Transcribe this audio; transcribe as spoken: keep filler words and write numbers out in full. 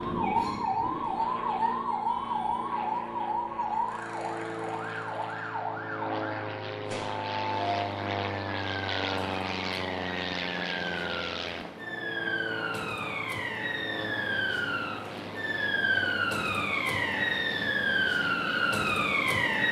(no speech)